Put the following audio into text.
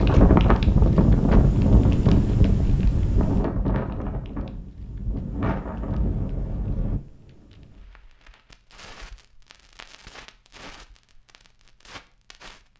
(no speech)